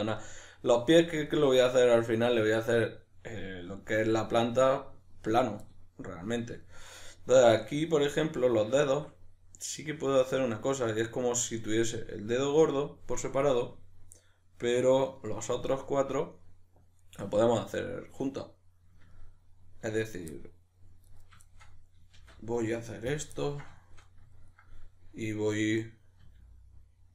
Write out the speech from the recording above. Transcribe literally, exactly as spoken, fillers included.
Los pies que, que lo voy a hacer al final, le voy a hacer eh, lo que es la planta plano, realmente. Entonces aquí, por ejemplo, los dedos, sí que puedo hacer una cosa, que es como si tuviese el dedo gordo por separado, pero los otros cuatro lo podemos hacer juntos. Es decir, voy a hacer esto y voy